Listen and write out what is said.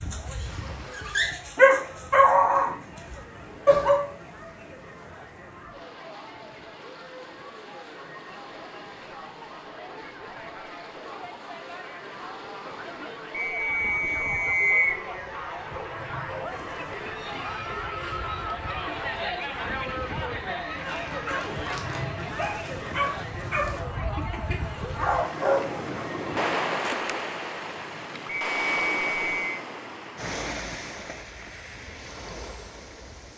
(no speech)